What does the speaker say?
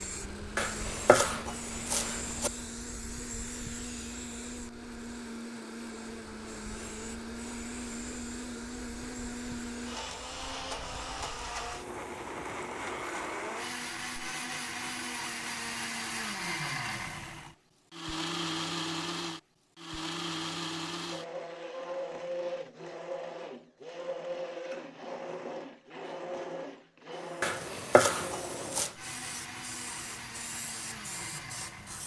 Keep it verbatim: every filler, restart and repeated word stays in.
(no speech)